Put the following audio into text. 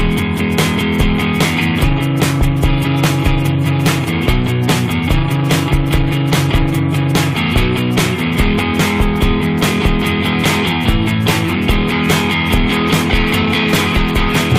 (no speech)